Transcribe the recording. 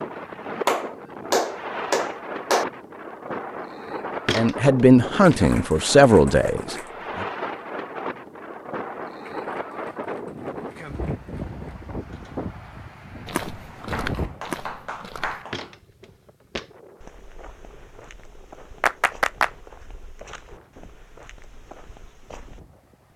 and had been hunting for several days.